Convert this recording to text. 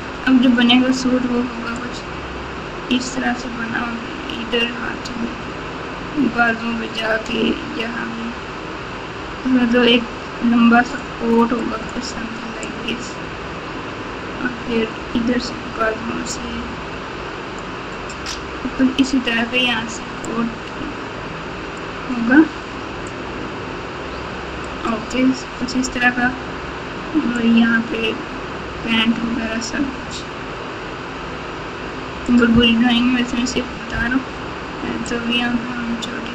अब जो बनेगा सूट वो होगा कुछ इस तरह से बना होगा, इधर हाथ में बाजू में जाके यहाँ पे मतलब एक लंबा सा कोट होगा कुछ समथिंग लाइक दिस, और फिर इधर से बाजू से कुछ इसी तरह का यहाँ से कोट होगा। ओके, कुछ इस तरह का यहाँ पे पैंट वगैरह सब कुछ। बुरी ड्राइंग में सिर्फ बता रहा हूँ, तो यहाँ पर हम छोटी